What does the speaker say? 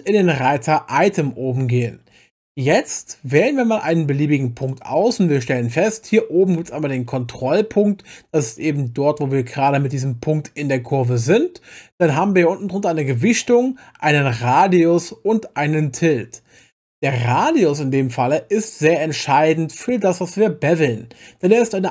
in den Reiter Item oben gehen. Jetzt wählen wir mal einen beliebigen Punkt aus und wir stellen fest, hier oben gibt es einmal den Kontrollpunkt, das ist eben dort, wo wir gerade mit diesem Punkt in der Kurve sind. Dann haben wir hier unten drunter eine Gewichtung, einen Radius und einen Tilt. Der Radius in dem Falle ist sehr entscheidend für das, was wir beveln, denn er ist eine